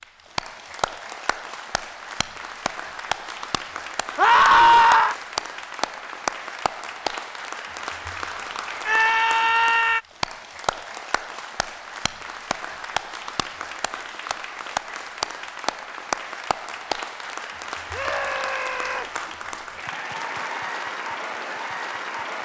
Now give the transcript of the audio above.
(no speech)